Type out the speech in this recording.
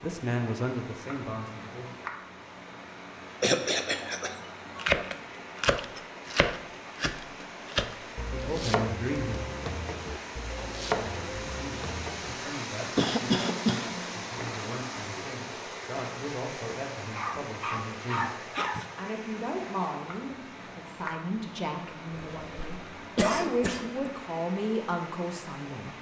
This man was under the same bonds before. He told him of dreaming. Concerning that which he had seen, concerning the one to be king, God would also add to him troubles from his dreams. And if you don't mind, said Simon to Jack and the other one there, I wish you would call me Uncle Simon.